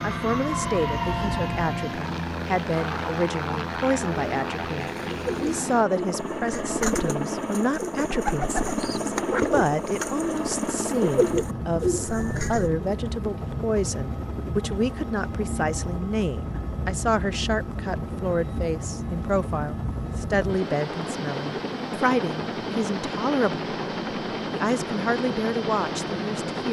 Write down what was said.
I formerly stated that he took atropine, had been originally poisoned by atropine, but we saw that his present symptoms were not atropine symptoms, but it almost seemed of some other vegetable poison which we could not precisely name. I saw her sharp-cut, florid face, in profile, steadily bent and smelling. Frighting, it is intolerable. The eyes can hardly bear to watch, the ears to hear.